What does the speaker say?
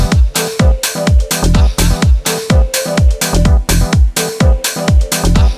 (no speech)